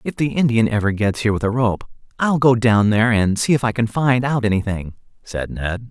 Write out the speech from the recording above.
If the Indian ever gets here with a rope, I'll go down there and see if I can find out anything," said Ned.